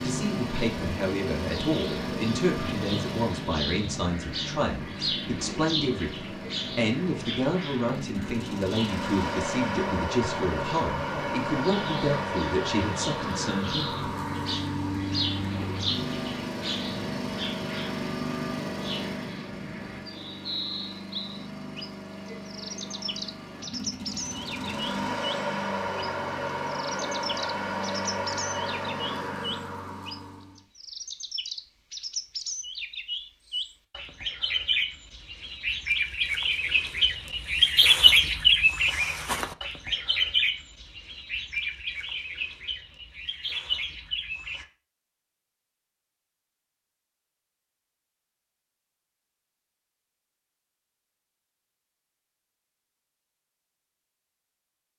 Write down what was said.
See the paper, however, at all, interpreted as it was by our ensigns of the trail, explained everything, and if the guard were right in thinking the lady to have perceived it with a gesture of horror, it could well be doubtful that she had suffered some heat.